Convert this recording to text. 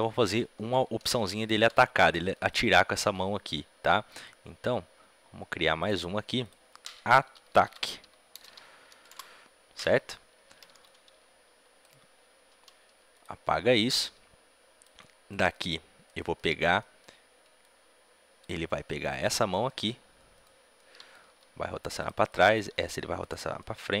eu vou fazer uma opçãozinha dele atacar, dele atirar com essa mão aqui, tá? Então, vamos criar mais uma aqui. Ataque. Certo? Apaga isso. Daqui eu vou pegar. Ele vai pegar essa mão aqui. Vai rotacionar para trás. Essa ele vai rotacionar para frente.